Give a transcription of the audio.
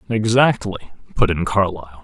Exactly, put in Carlyle.